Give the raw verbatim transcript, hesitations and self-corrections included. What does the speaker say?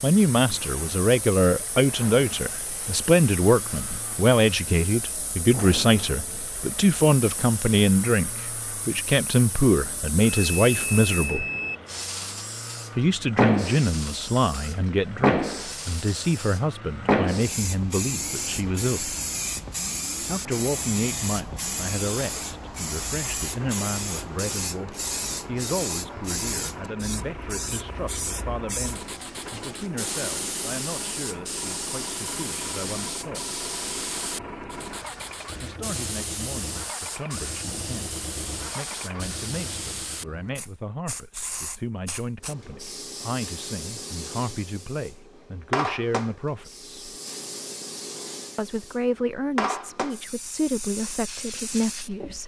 My new master was a regular out-and-outer, a splendid workman, well-educated, a good reciter, but too fond of company and drink, which kept him poor and made his wife miserable. He used to drink gin on the sly and get drunk, and deceive her husband by making him believe that she was ill. After walking eight miles, I had a rest, and refreshed the inner man with bread and water. He has always, poor dear, had an inveterate distrust of Father Bentley, and between ourselves, I am not sure that she is quite so foolish as I once thought. I started next morning for Tunbridge in Kent. Next I went to Maidstone, where I met with a harpist, with whom I joined company, I to sing and Harpy to play, and go share in the profits. Was with gravely earnest speech which suitably affected his nephews.